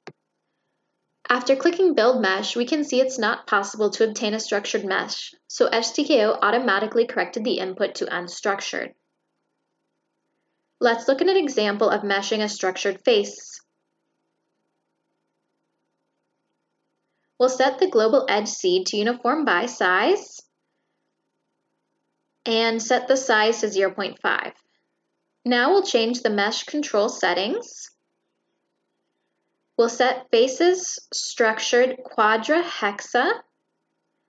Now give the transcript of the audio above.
After clicking Build Mesh, we can see it's not possible to obtain a structured mesh, so HDKO automatically corrected the input to unstructured. Let's look at an example of meshing a structured face. We'll set the global edge seed to uniform by size and set the size to 0.5. Now we'll change the mesh control settings. We'll set faces structured quadra hexa